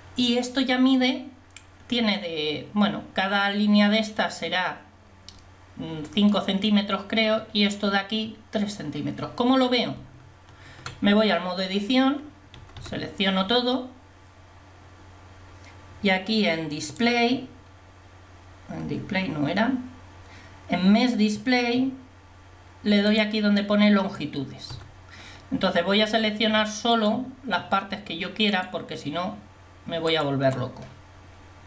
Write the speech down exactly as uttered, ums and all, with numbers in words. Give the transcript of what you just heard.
Y esto ya mide, tiene de, bueno, cada línea de estas será cinco centímetros creo, y esto de aquí tres centímetros. ¿Cómo lo veo? Me voy al modo edición, selecciono todo, y aquí en display, en display no era, en mesh display, le doy aquí donde pone longitudes. Entonces voy a seleccionar solo las partes que yo quiera, porque si no me voy a volver loco.